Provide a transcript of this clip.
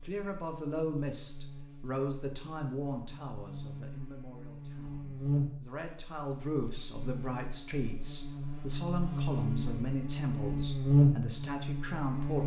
Clear above the low mist rose the time-worn towers of the immemorial town, the red tiled roofs of the bright streets, the solemn columns of many temples, and the statue-crowned portals